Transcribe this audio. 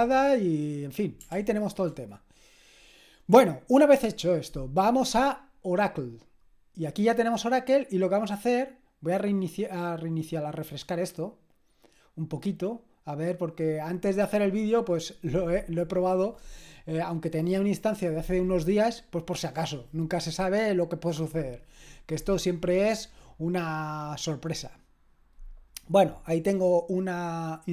y en fin, ahí tenemos todo el tema. Bueno, una vez hecho esto, vamos a Oracle. Y aquí ya tenemos Oracle y lo que vamos a hacer, voy a refrescar esto un poquito, a ver, porque antes de hacer el vídeo pues lo he probado, aunque tenía una instancia de hace unos días, pues por si acaso, nunca se sabe lo que puede suceder, que esto siempre es una sorpresa. Bueno, ahí tengo una